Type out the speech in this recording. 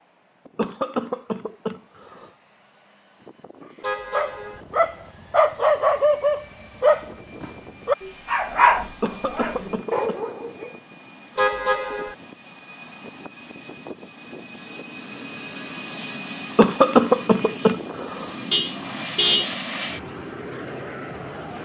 (no speech)